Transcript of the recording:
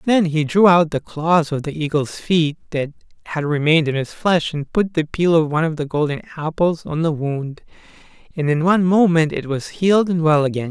Then he drew out the claws of the eagle's feet that had remained in his flesh and put the peel of one of the golden apples on the wound. And in one moment it was healed and well again.